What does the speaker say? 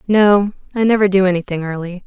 No, I never do anything early.